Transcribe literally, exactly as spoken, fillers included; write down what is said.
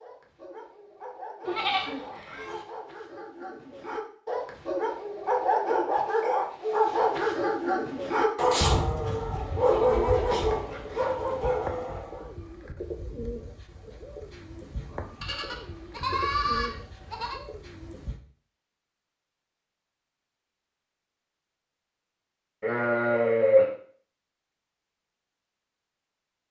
Uh,